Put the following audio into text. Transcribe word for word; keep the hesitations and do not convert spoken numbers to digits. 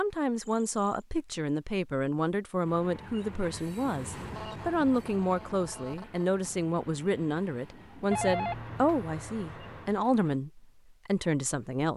Sometimes one saw a picture in the paper and wondered for a moment who the person was. But on looking more closely and noticing what was written under it, one said, "Oh, I see, an alderman," and turned to something else.